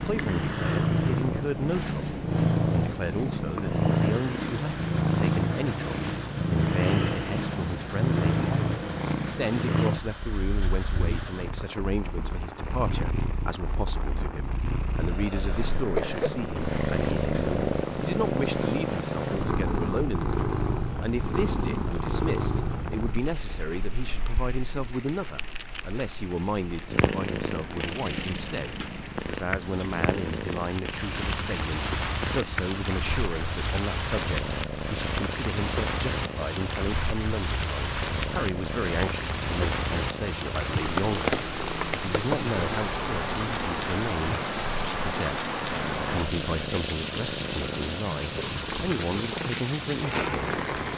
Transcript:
Cleveland declared it incurred no trouble, and declared also that he would be only too happy to have taken any trouble in paying the behest from his friend Lady Harry. Then Dick Ross left the room and went away to make such arrangements for his departure as were possible to him, and the readers of this story shall see him and hear him. He did not wish to leave himself altogether alone in the room, and if this Dick were dismissed, it would be necessary that he should provide himself with another, unless he were minded to provide himself with a wife instead, just as when a man, in denying the truth of a statement, does so with an assurance that on that subject he should consider himself justified in telling unnumbered lies. Harry was very anxious to commence a conversation about Lady Ongar, but he did not know how first to introduce her name, which he possessed, accompanied by something that rested not in his eye. Any one would have taken him for an Englishman.